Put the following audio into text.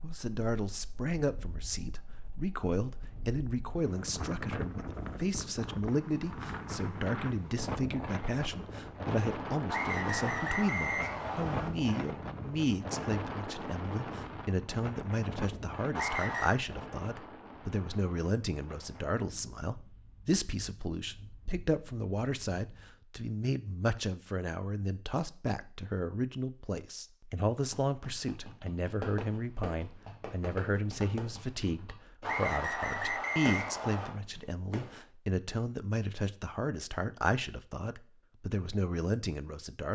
Bosendardle sprang up from her seat, recoiled, and in recoiling struck at her with a face of such malignity, so darkened and disfigured by passion, that I had almost thrown myself between them. "Oh me!" exclaimed wretched Emily, in a tone that might have touched the hardest heart, I should have thought. But there was no relenting in Bosendardle's smile. This piece of pollution, picked up from the water side, to be made much of for an hour, and then tossed back to her original place. In all this long pursuit, I never heard him repine. I never heard him say he was fatigued, or out of heart. "Me!" exclaimed wretched Emily, in a tone that might have touched the hardest heart, I should have thought. But there was no relenting in Bosendardle's